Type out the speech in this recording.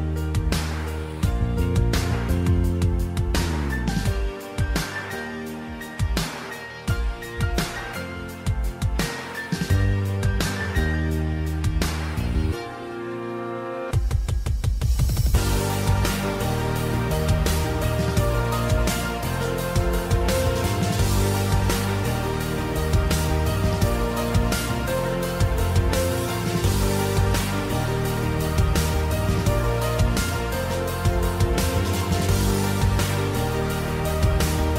(no speech)